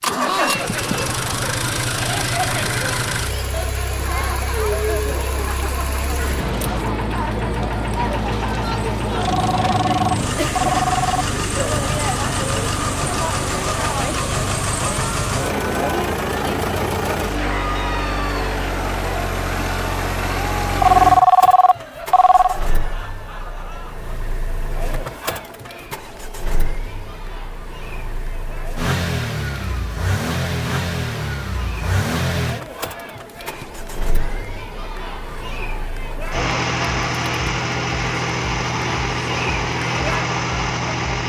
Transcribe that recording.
(no speech)